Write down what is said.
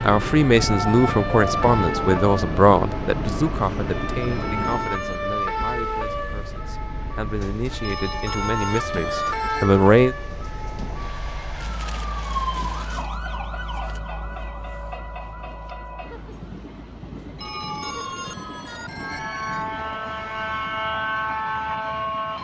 Our Freemasons knew from correspondence with those abroad that Zukov had obtained the confidence of many highly placed persons, had been initiated into many mysteries, had been raised